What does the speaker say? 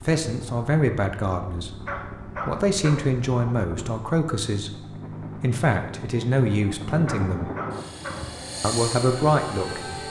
Pheasants are very bad gardeners. What they seem to enjoy most are crocuses. In fact, it is no use planting them. That will have a bright look